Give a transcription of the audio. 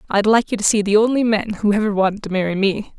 I'd like you to see the only men who ever wanted to marry me.